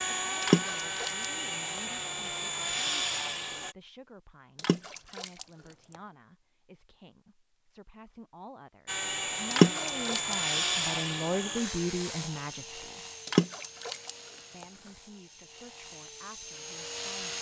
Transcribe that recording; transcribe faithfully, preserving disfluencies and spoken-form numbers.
The California is breeding in windy species of pine species. The sugar pine, Pinus lambertiana, is king, surpassing all others, not only in size but in lordly beauty and majesty. Man continues to search for after he has found